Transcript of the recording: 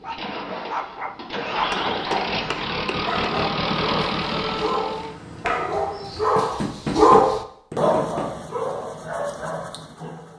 (no speech)